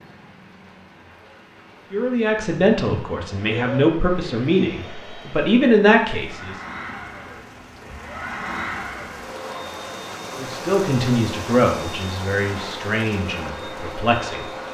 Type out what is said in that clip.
Purely accidental, of course, and may have no purpose or meaning, but even in that case, it still continues to grow, which is very strange and perplexing.